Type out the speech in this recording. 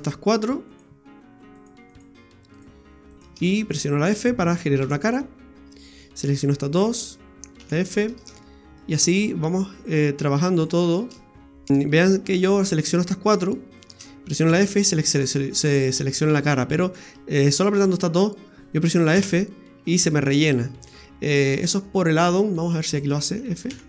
estas 4. Y presiono la F para generar una cara. Selecciono estas 2, la F. Y así vamos trabajando todo. Vean que yo selecciono estas 4, presiono la F y se selecciona la cara. Pero solo apretando estas 2, yo presiono la F y se me rellena. Eso es por el addon. Vamos a ver si aquí lo hace, F.